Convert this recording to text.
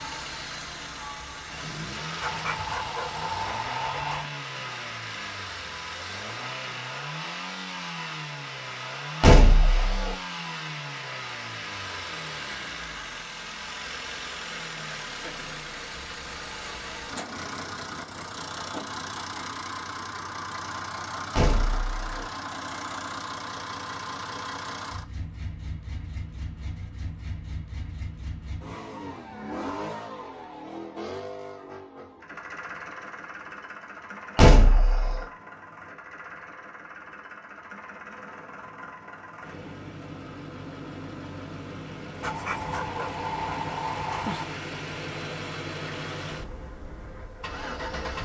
(no speech)